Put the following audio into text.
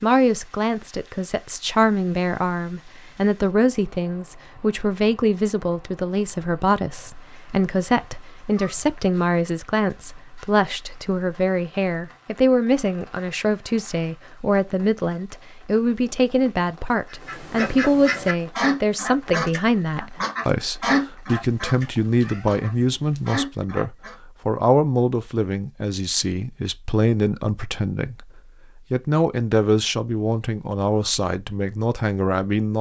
Marius glanced at Cosette's charming bare arm, and at the rosy things which were vaguely visible through the lace of her bodice, and Cosette, intercepting Marius' glance, blushed to her very hair. If they were missing on a Shrove Tuesday or at the Mid Lent, it would be taken in bad part, and people would say, "There's something behind that." We can tempt you neither by amusement nor splendor, for our mode of living, as you see, is plain and unpretending. Yet no endeavors shall be wanting on our side to make Northanger Abbey